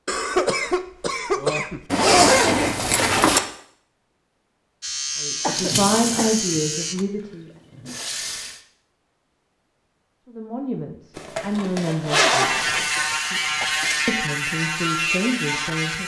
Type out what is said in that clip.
Divine ideas of liberty. For the monuments and the remembrance of strangers